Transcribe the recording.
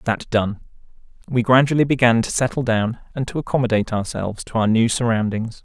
That done, we gradually began to settle down and to accommodate ourselves to our new surroundings.